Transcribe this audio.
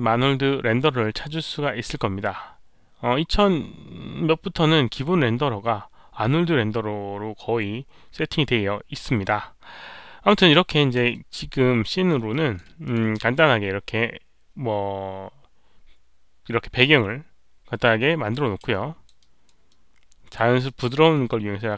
마놀드 렌더러를 찾을 수가 있을 겁니다. 2000몇부터는 기본 렌더러가 아놀드 렌더러로 거의 세팅이 되어 있습니다. 아무튼 이렇게 이제 지금 씬으로는 간단하게 이렇게 이렇게 배경을 간단하게 만들어 놓고요. 부드러운 걸 이용해서